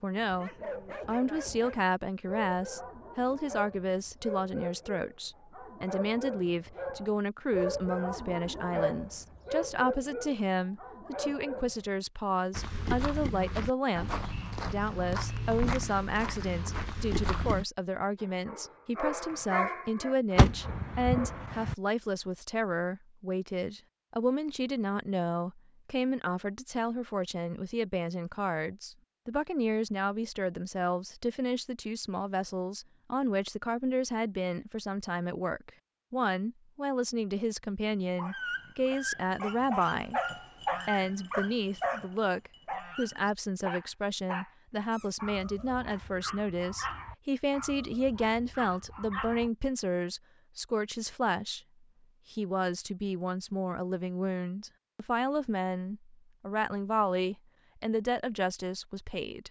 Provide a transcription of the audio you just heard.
Pornell, armed with steel cap and cuirass, held his arquebus to Laudonniere's throat, and demanded leave to go on a cruise among the Spanish islands. Just opposite to him, the two inquisitors paused under the light of the lamp. Doubtless, owing to some accident due to the course of their argument, he pressed himself into a niche and, half lifeless with terror, waited. A woman she did not know came and offered to tell her fortune with the abandoned cards. The buccaneers now bestirred themselves to finish the two small vessels on which the carpenters had been for some time at work. One, while listening to his companion, gazed at the rabbi, and beneath the look, whose absence of expression the hapless man did not at first notice, he fancied he again felt the burning pincers scorch his flesh. He was to be once more a living wound. A file of men, a rattling volley, and the debt of justice was paid.